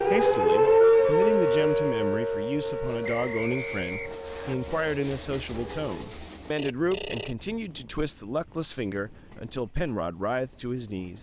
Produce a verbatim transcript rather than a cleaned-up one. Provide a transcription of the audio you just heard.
Hastily committing the gem to memory for use upon a dog-owning friend, he inquired in a sociable tone, demanded rope, and continued to twist the luckless finger until Penrod writhed to his knees.